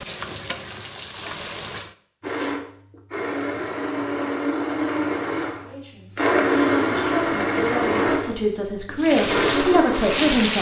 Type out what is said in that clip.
Of his career, he never played with himself.